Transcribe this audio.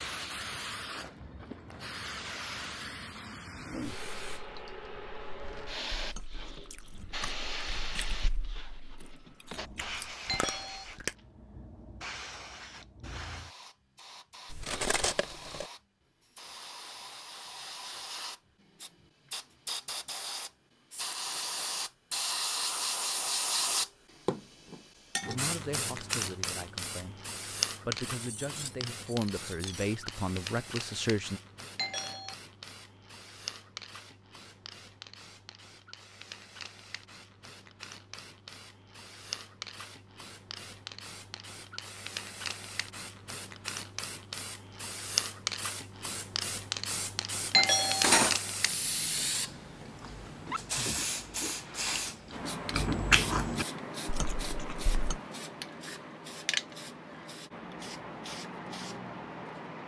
They hostility that I complain, but because the judgment they have formed of her is based upon the reckless assertion